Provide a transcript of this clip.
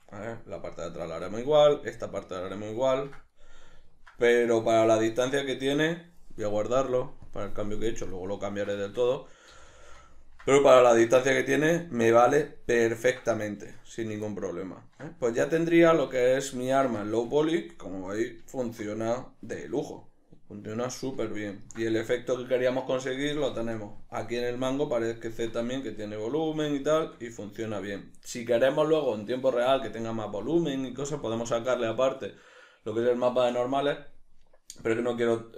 ¿Vale? La parte de atrás la haremos igual, esta parte la haremos igual, pero para la distancia que tiene, voy a guardarlo para el cambio que he hecho, luego lo cambiaré del todo, pero para la distancia que tiene me vale perfectamente, sin ningún problema. Pues ya tendría lo que es mi arma en low poly, como veis funciona de lujo, funciona súper bien. Y el efecto que queríamos conseguir lo tenemos. Aquí en el mango parece también que tiene volumen y tal, y funciona bien. Si queremos luego en tiempo real que tenga más volumen y cosas, podemos sacarle aparte lo que es el mapa de normales, pero que no quiero